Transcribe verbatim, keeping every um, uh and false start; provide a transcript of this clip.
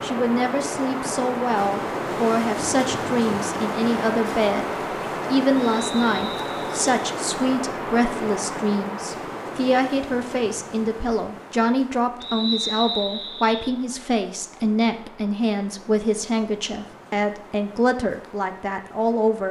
She would never sleep so well or have such dreams in any other bed. Even last night, such sweet, breathless dreams. Thea hid her face in the pillow. Johnny dropped on his elbow, wiping his face and neck and hands with his handkerchief, and glittered like that all over.